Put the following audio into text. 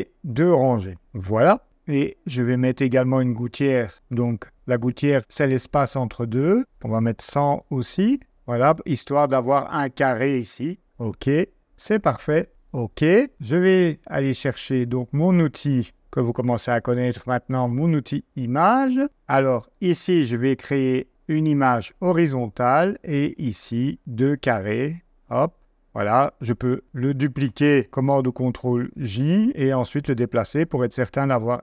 2 rangées. Voilà. Et je vais mettre également une gouttière. Donc, la gouttière, c'est l'espace entre 2. On va mettre 100 aussi. Voilà, histoire d'avoir un carré ici. OK, c'est parfait. OK, je vais aller chercher donc mon outil que vous commencez à connaître maintenant, mon outil image. Alors, ici, je vais créer une image horizontale et ici, 2 carrés. Hop, voilà, je peux le dupliquer, commande ou CTRL J et ensuite le déplacer pour être certain d'avoir